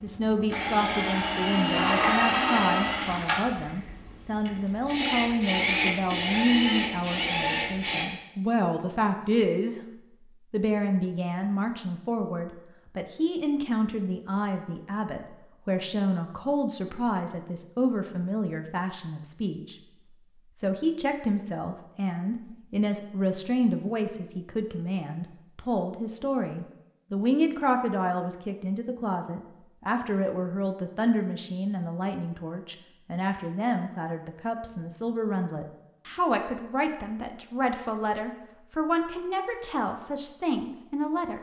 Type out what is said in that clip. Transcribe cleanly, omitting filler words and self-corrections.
The snow beat soft against the window, and from outside, far above them, sounded the melancholy note of the bell ringing in the hour for meditation. "Well, the fact is," the Baron began, marching forward, but he encountered the eye of the abbot, where shone a cold surprise at this over-familiar fashion of speech. So he checked himself, and, in as restrained a voice as he could command, told his story. The winged crocodile was kicked into the closet, after it were hurled the thunder machine and the lightning torch, and after them clattered the cups and the silver rundlet. How I could write them that dreadful letter, for one can never tell such things in a letter.